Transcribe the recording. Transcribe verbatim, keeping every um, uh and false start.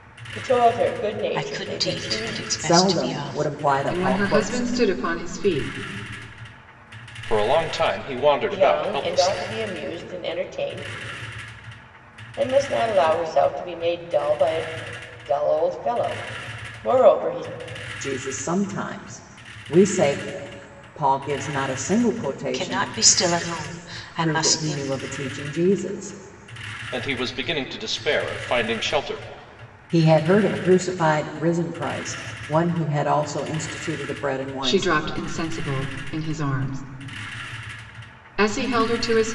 I couldn't eat, but it's best to be off. Would imply that and when her husband stood upon his feet. For a long time he wandered about helplessly. And ought to be amused and entertained, and must not allow herself to be made dull by a dull old fellow. Moreover, he... Jesus, sometimes we say Paul gives not a single quotation. Cannot be still at home. I must he knew of the teaching Jesus. And he was beginning to despair of finding shelter. He had heard of a crucified, risen Christ, one who had also instituted the bread and wine. She dropped insensible in his arms. As he held her to his